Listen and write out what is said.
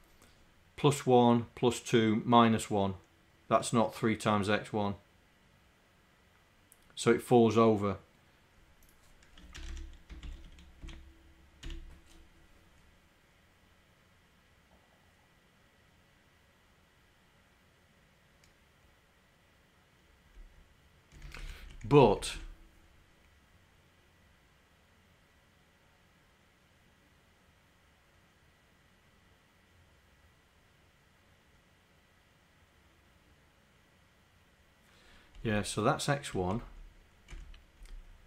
plus 1, plus 2, minus 1. That's not 3 times x1. So it falls over. But yeah, so that's x1.